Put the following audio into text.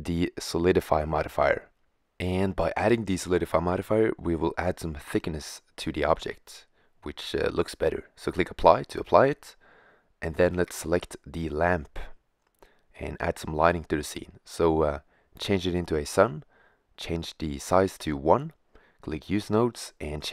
the solidify modifier. And by adding the solidify modifier, we will add some thickness to the object, which looks better. So click apply to apply it, and then let's select the lamp and add some lighting to the scene. So change it into a sun, change the size to 1, click use nodes, and